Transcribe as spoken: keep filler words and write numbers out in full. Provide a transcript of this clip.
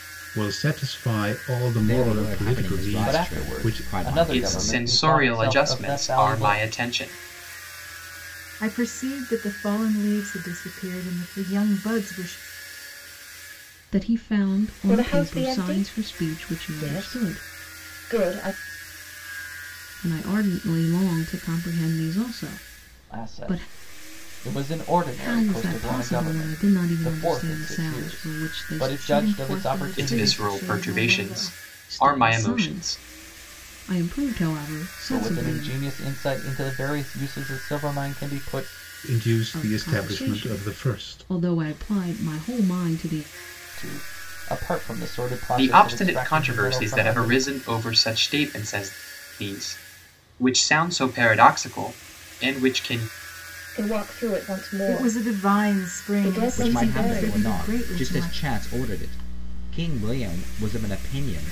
will satisfy all the moral and political needs which its sensorial adjustments are my attention. I perceived that the fallen leaves had disappeared and that the young buds were that he found on the paper signs for speech which he understood. Good. I... And I ardently longed to comprehend these also. Asset. But it was an ordinary how was that possible when I did not even understand the sounds for which they but it judged of its opportunities. Its visceral perturbations are my emotions. I improved, however, sensibly. But with an ingenious insight into the various uses a silver mine can be put induced the establishment of the first. Although I applied my whole mind to the to, apart from the sordid process the obstinate controversies that have arisen over such statements as these, which sound so paradoxical, and which can can walk through it once more. It was a divine spring, which might happen or not, just as chance ordered it. King William was of an opinion